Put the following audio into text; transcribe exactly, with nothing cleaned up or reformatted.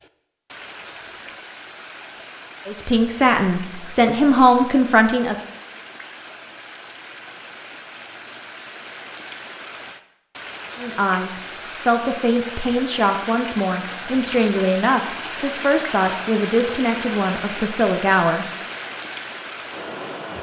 His pink satin sent him home confronting a eyes, felt the faint pain shock once more, and strangely enough, his first thought was a disconnected one of Priscilla Gower.